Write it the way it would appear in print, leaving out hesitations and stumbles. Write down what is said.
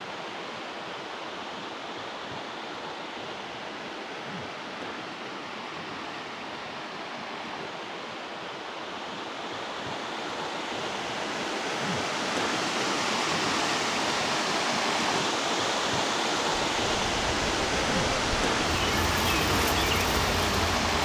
(no speech)